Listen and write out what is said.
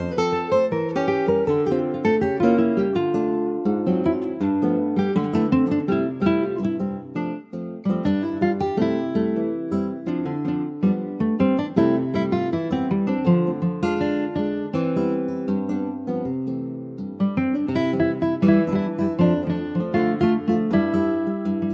(no speech)